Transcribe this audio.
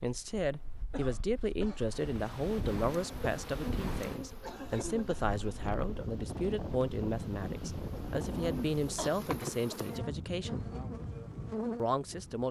Instead, he was deeply interested in the whole dolorous quest of the tea things, and sympathized with Harold on the disputed point in mathematics, as if he had been himself at the same stage of education. Wrong system